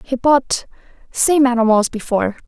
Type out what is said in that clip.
He bought same animals before,